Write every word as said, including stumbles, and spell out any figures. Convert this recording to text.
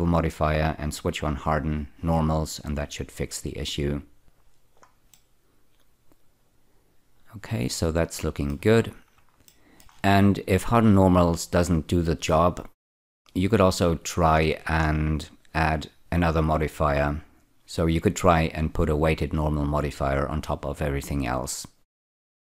modifier and switch on harden normals, and that should fix the issue. Okay, so that's looking good. And if harden normals doesn't do the job, you could also try and add another modifier. So you could try and put a weighted normal modifier on top of everything else.